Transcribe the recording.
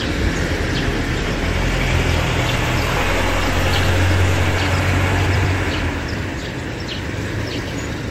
(no speech)